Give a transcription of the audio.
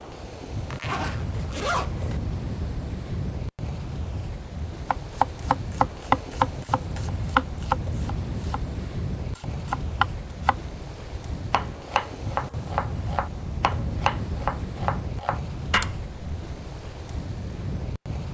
(no speech)